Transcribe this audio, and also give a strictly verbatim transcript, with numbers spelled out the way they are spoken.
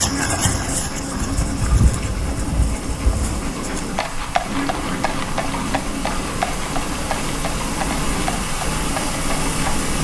(no speech)